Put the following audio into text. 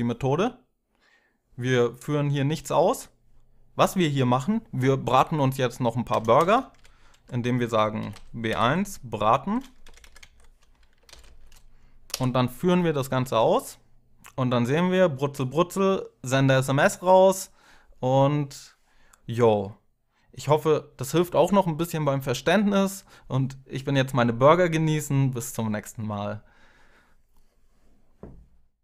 die Methode. Wir führen hier nichts aus. Was wir hier machen, wir braten uns jetzt noch ein paar Burger, indem wir sagen B1 braten. Und dann führen wir das Ganze aus. Und dann sehen wir, Brutzel, Brutzel, sende SMS raus. Und jo, ich hoffe, das hilft auch noch ein bisschen beim Verständnis. Und ich bin jetzt meine Burger genießen. Bis zum nächsten Mal.